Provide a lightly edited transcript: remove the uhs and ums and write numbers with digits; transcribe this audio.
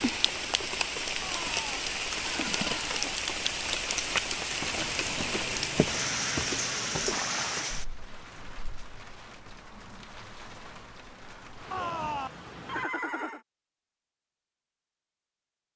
(no speech)